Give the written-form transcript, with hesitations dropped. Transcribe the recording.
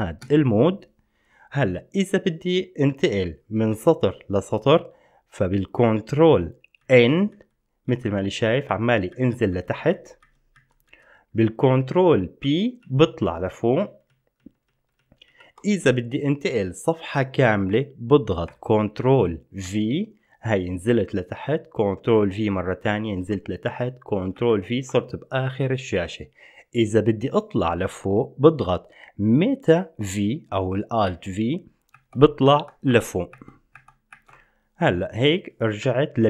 هذا المود. هلا اذا بدي انتقل من سطر لسطر فبالكنترول ان مثل ما اللي شايف عمالي انزل لتحت، بالكنترول بي بطلع لفوق. اذا بدي انتقل صفحة كاملة بضغط كنترول في، هاي نزلت لتحت، كنترول في مرة تانية نزلت لتحت، كنترول في صرت بآخر الشاشة. إذا بدي أطلع لفوق بضغط ميتا في أو الالت في بطلع لفوق. هلا هيك رجعت